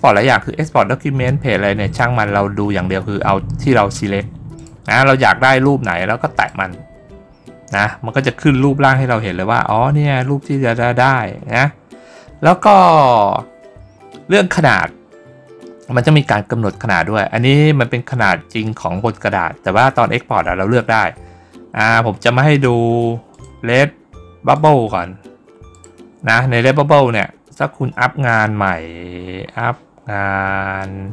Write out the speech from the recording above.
พอหลายอย่างคือ export document page อะไรเนี่ยช่างมันเราดูอย่างเดียวคือเอาที่เรา select นะเราอยากได้รูปไหนแล้วก็แตะมันนะมันก็จะขึ้นรูปร่างให้เราเห็นเลยว่าอ๋อเนี่ยรูปที่จะได้นะแล้วก็เรื่องขนาดมันจะมีการกำหนดขนาดด้วยอันนี้มันเป็นขนาดจริงของบนกระดาษแต่ว่าตอน export เราเลือกได้ผมจะมาให้ดู red bubble ก่อนนะใน red bubble เนี่ยถ้าคุณอัพงานใหม่อัพงาน